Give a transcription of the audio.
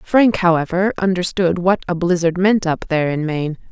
Frank, however, understood what a blizzard meant up there in Maine.